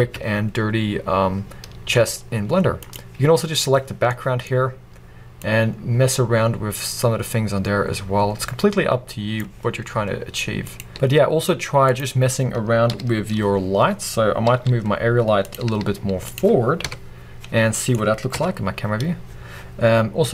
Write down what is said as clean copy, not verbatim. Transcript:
quick and dirty chest in Blender. You can also just select the background here and mess around with some of the things on there as well. It's completely up to you what you're trying to achieve. But yeah, also try just messing around with your lights. So I might move my area light a little bit more forward and see what that looks like in my camera view. Also